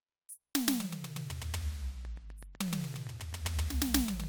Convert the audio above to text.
(no speech)